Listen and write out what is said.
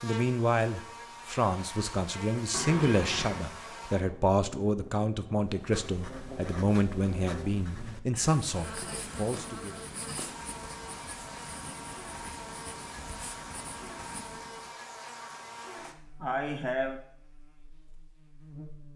In the meanwhile, France was considering the singular shudder that had passed over the Count of Monte Cristo at the moment when he had been, in some sort, forced to give. I have